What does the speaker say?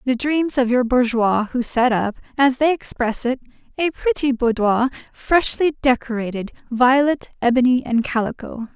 the dreams of your bourgeois who set up, as they express it, a pretty boudoir, freshly decorated, violet, ebony, and calico.